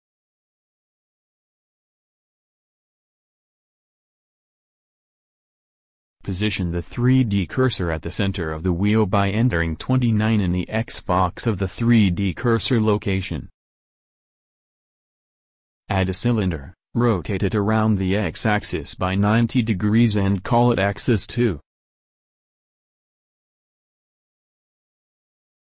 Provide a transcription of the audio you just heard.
Position the 3D cursor at the center of the wheel by entering 29 in the X box of the 3D cursor location. Add a cylinder, rotate it around the X-axis by 90 degrees and call it Axis 2.